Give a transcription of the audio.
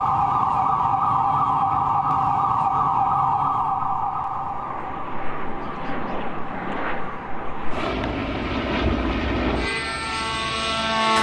(no speech)